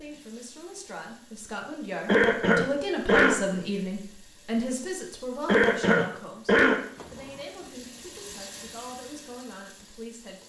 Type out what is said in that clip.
For Mr. Lestrade, of Scotland Yard, to look in upon us of an evening, and his visits were well fetched in alcoves, for they enabled him to keep in touch with all that was going on at the police headquarters.